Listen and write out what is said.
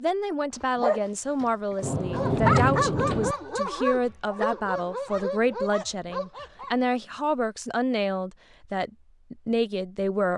Then they went to battle again so marvelously that doubt was to hear of that battle for the great bloodshedding, and their hauberks unnailed, that naked they were